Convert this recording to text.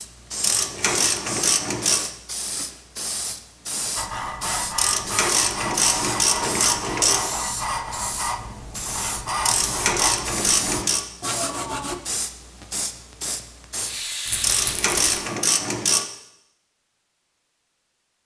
(no speech)